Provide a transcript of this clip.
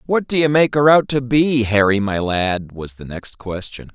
"What do you make her out to be, Harry, my lad?" was the next question.